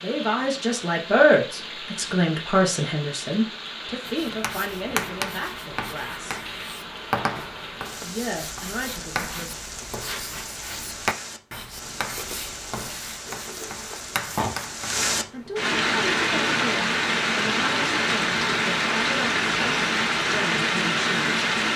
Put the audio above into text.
"They've eyes just like birds," exclaimed Parson Henderson. "To think of finding anything in that grass." "Yes, and I took a picture." "I don't know how to do that again."